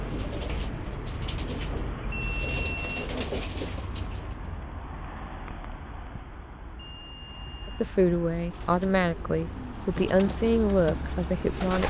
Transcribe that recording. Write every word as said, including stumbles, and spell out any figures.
Put the food away automatically with the unseeing look of a hypnotic